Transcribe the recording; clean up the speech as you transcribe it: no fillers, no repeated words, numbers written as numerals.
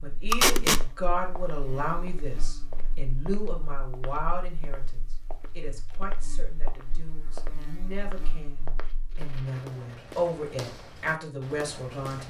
But even if God would allow me this, in lieu of my wild inheritance, it is quite certain that the Dooms never came and never went over it after the rest were gone to